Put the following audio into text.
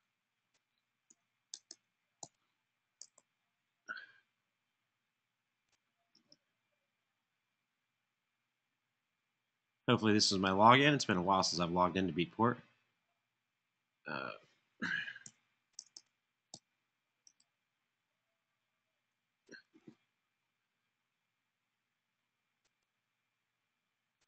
Hopefully this is my login. It's been a while since I've logged into Beatport.